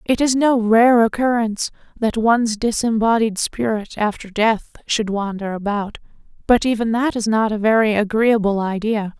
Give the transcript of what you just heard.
It is no rare occurrence that one's disembodied spirit after death should wander about, but even that is not a very agreeable idea.